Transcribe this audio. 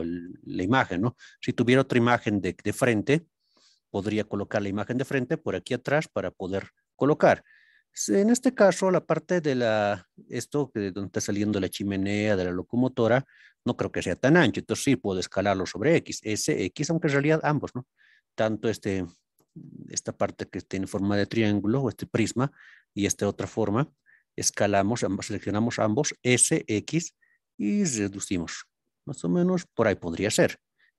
la imagen, ¿no? Si tuviera otra imagen de frente, podría colocar la imagen de frente por aquí atrás para poder colocar. En este caso, la parte de esto de donde está saliendo la chimenea de la locomotora, no creo que sea tan ancho. Entonces sí puedo escalarlo sobre X. SX, aunque en realidad ambos, ¿no? Tanto esta parte que tiene forma de triángulo o este prisma y esta otra forma, escalamos, seleccionamos ambos, SX y reducimos. Más o menos por ahí podría ser.